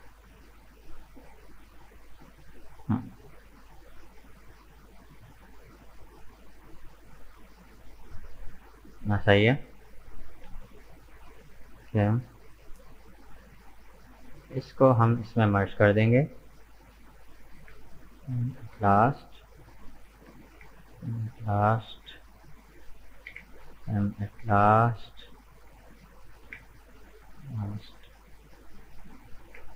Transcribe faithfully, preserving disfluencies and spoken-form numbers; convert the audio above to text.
Nasa iya. हम इसको हम इसमें मर्ज कर देंगे। Last last and at last last